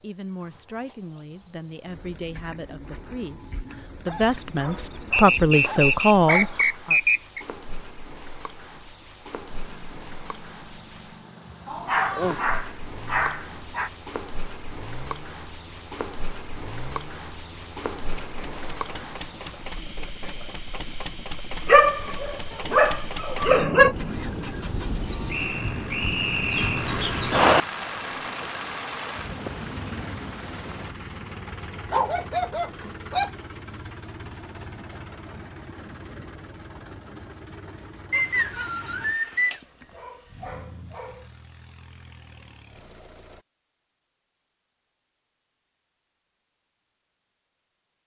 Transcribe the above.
Even more strikingly than the everyday habit of the priest, the vestments, properly so called, are